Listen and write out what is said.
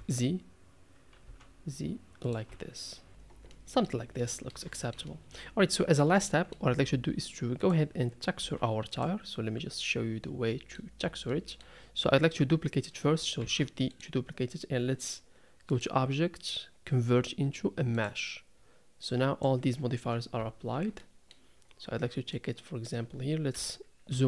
Z like this. Something like this looks acceptable. All right, so as a last step, what I'd like to do is to go ahead and texture our tire. So let me just show you the way to texture it. So I'd like to duplicate it first. So Shift D to duplicate it, and let's go to Object, Convert into a Mesh. So now all these modifiers are applied. So I'd like to check it, for example, here. Let's zoom